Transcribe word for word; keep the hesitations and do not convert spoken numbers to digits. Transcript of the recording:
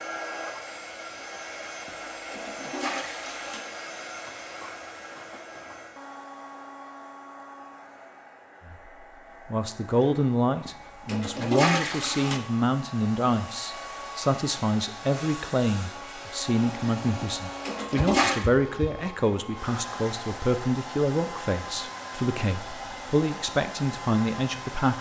whilst the golden light on this wonderful scene of mountain and ice satisfies every claim of scenic magnificence. We noticed a very clear echo as we passed close to a perpendicular rock face to the cave, fully expecting to find the edge of the pack